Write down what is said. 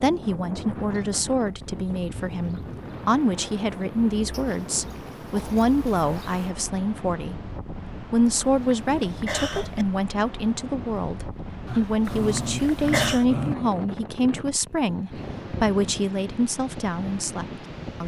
Then he went and ordered a sword to be made for him, on which he had written these words, "With one blow I have slain 40. When the sword was ready, he took it and went out into the world. And when he was 2 days' journey from home, he came to a spring, by which he laid himself down and slept.